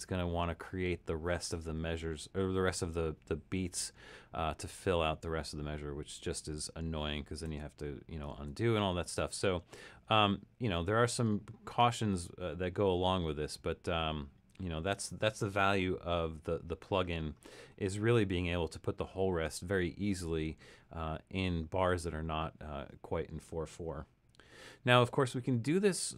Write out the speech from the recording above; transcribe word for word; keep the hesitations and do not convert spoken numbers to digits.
it's going to want to create the rest of the measures, or the rest of the, the beats uh, to fill out the rest of the measure, which just is annoying because then you have to, you know, undo and all that stuff. So, um, you know, there are some cautions uh, that go along with this, but, um, you know, that's that's the value of the, the plugin, is really being able to put the whole rest very easily uh, in bars that are not uh, quite in four four. Now, of course, we can do this